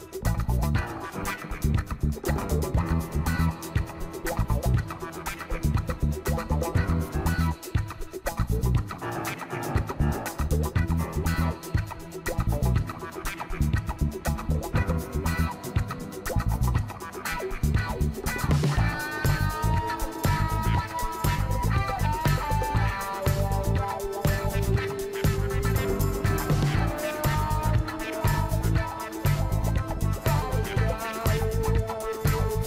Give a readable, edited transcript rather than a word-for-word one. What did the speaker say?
(no speech)